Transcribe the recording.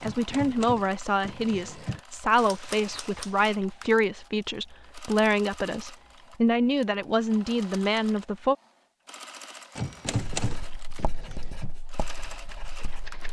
As we turned him over, I saw a hideous, sallow face with writhing, furious features glaring up at us, and I knew that it was indeed the man of the